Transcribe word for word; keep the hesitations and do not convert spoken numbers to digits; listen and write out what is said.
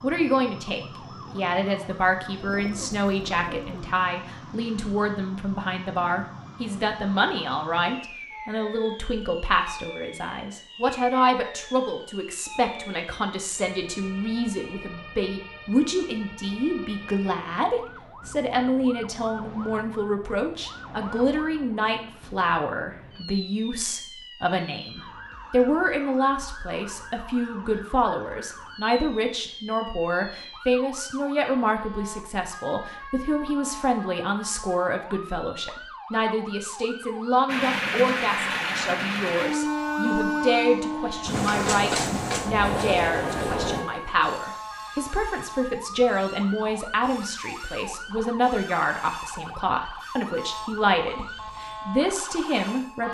What are you going to take? He added as the barkeeper in snowy jacket and tie leaned toward them from behind the bar. He's got the money, all right. And a little twinkle passed over his eyes. What had I but trouble to expect when I condescended to reason with a babe? Would you indeed be glad? Said Emily in a tone of mournful reproach. A glittering night flower, the use of a name. There were in the last place a few good followers, neither rich nor poor, famous nor yet remarkably successful, with whom he was friendly on the score of good fellowship. Neither the estates in Languedoc or Gascony shall be yours. You have dared to question my right, now dare to question my power. His preference for Fitzgerald and Moy's Adam Street place was another yard off the same cloth, one of which he lighted. This, to him, represented